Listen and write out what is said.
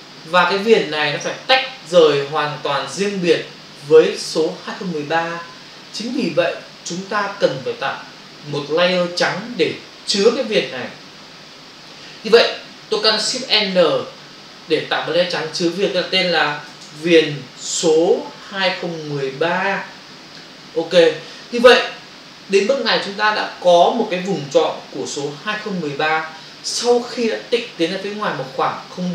Và cái viền này nó phải tách rời hoàn toàn riêng biệt với số 2013. Chính vì vậy chúng ta cần phải tạo một layer trắng để chứa cái viền này. Như vậy tôi căn Shift N để tạo một layer trắng chứa viền tên là viền số 2013. Ok, như vậy đến bước này chúng ta đã có một cái vùng chọn của số 2013. Sau khi đã tích tiến ra phía ngoài một khoảng không